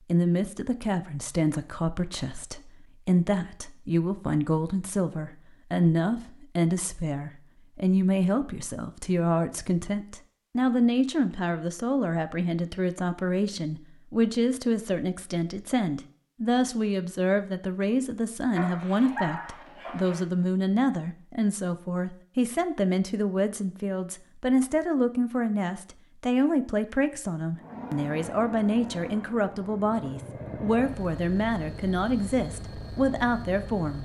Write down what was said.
In the midst of the cavern stands a copper chest. In that you will find gold and silver, enough and to spare, and you may help yourself to your heart's content." Now the nature and power of the soul are apprehended through its operation, which is to a certain extent its end. Thus we observe that the rays of the sun have one effect, those of the moon another, and so forth. He sent them into the woods and fields, but instead of looking for a nest, they only played pranks on him. Canaries are by nature incorruptible bodies, wherefore their matter cannot exist without their form.